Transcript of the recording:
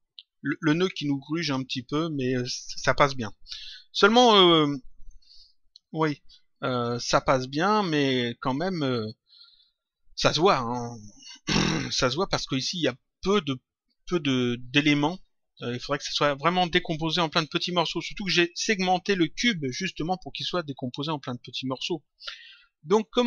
le nœud qui nous gruge un petit peu, mais ça passe bien. Seulement, oui, ça passe bien, mais quand même, ça se voit. Hein. Ça se voit parce qu'ici, il y a peu d'éléments. Il faudrait que ça soit vraiment décomposé en plein de petits morceaux. Surtout que j'ai segmenté le cube justement pour qu'il soit décomposé en plein de petits morceaux. Donc, comme